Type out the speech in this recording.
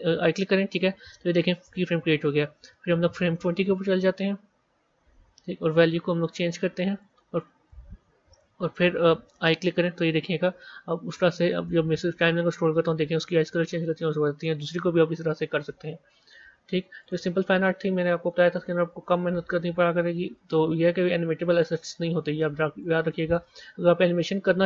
Right click करें, ठीक है, तो ये देखें की फ्रेम क्रिएट हो गया। फिर हम लोग फ्रेम 20 के ऊपर चल जाते हैं, ठीक, और वैल्यू को हम लोग चेंज करते हैं और फिर आई क्लिक करें तो ये देखिएगा अब उस तरह से अब जब मैं इस टाइमलाइन को स्क्रॉल करता हूँ देखें उसकी आइज कलर चेंज करती हैं और दूसरी को भी आप इस तरह से कर सकते हैं, ठीक। तो सिंपल फैन आर्ट थी, मैंने आपको बताया था, इसके अंदर आपको कम मेहनत करनी पड़ा करेगी। तो यह है कि एनिमेटेबल एसेट्स नहीं होते, ये आप याद रखिएगा। अगर आप एनिमेशन करना